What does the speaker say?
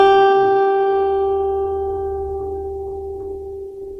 (no speech)